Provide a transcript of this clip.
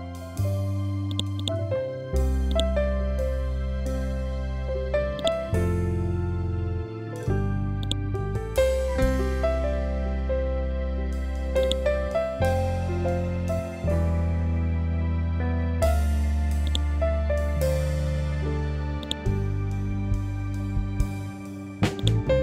(no speech)